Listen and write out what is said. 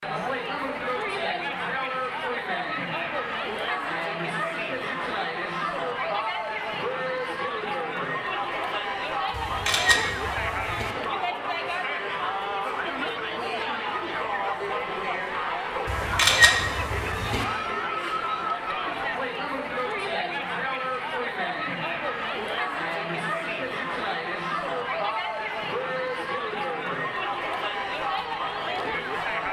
(no speech)